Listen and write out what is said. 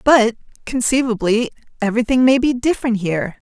But conceivably, everything may be different here.